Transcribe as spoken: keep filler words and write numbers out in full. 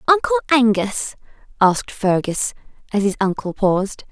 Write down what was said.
Uncle Angus?" asked Fergus, as his uncle paused.